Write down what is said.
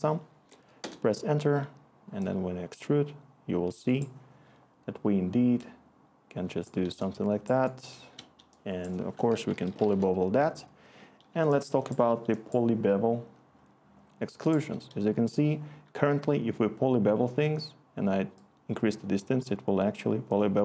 some. Press enter, and then when I extrude, you will see that we indeed can just do something like that. And of course we can polybevel that. And let's talk about the polybevel exclusions. As you can see, currently if we polybevel things and I increase the distance, it will actually polybevel